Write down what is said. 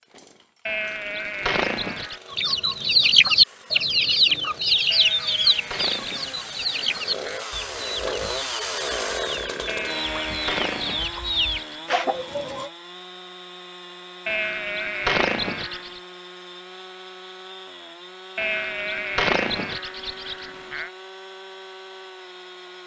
(no speech)